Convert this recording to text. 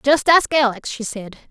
"Just ask Alex," she said.